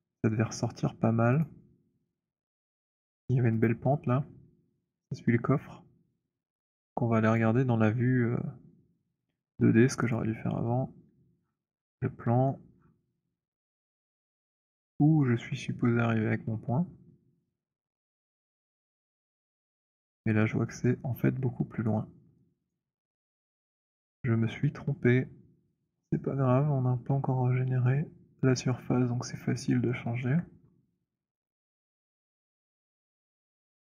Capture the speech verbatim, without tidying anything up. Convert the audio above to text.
Ça devait ressortir pas mal. Il y avait une belle pente là. Ça suit le coffre. Donc on va aller regarder dans la vue euh, deux D, ce que j'aurais dû faire avant. Le plan. Où je suis supposé arriver avec mon point. Et là je vois que c'est en fait beaucoup plus loin. Je me suis trompé. C'est pas grave, on n'a pas encore régénéré la surface, donc c'est facile de changer.